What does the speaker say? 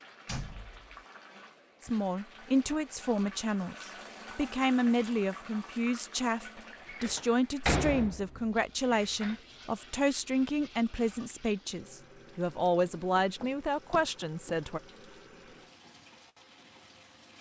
Small, into its former channels, became a medley of confused chaff, disjointed streams of congratulation, of toast-drinking and pleasant speeches. "You have always obliged me without question," said